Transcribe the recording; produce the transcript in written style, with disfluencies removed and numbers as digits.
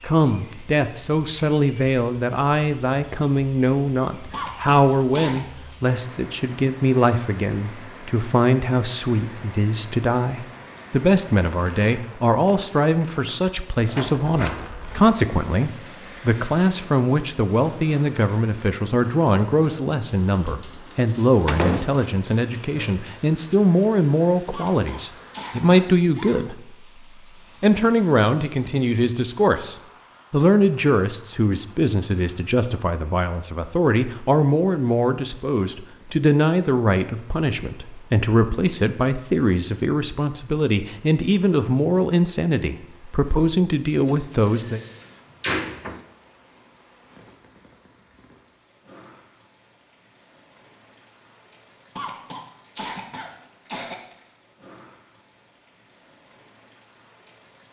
Come, death so subtly veiled that I thy coming know not how or when, lest it should give me life again, to find how sweet it is to die. The best men of our day are all striving for such places of honor. Consequently, the class from which the wealthy and the government officials are drawn grows less in number, and lower in intelligence and education, and still more in moral qualities. It might do you good." And turning round, he continued his discourse. The learned jurists, whose business it is to justify the violence of authority, are more and more disposed to deny the right of punishment, and to replace it by theories of irresponsibility and even of moral insanity, proposing to deal with those that